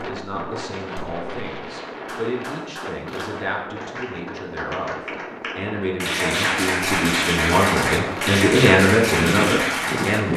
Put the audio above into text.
is not the same in all things, but in each thing is adapted to the nature thereof. Animated things being produced in one way, and inanimate in another. The animal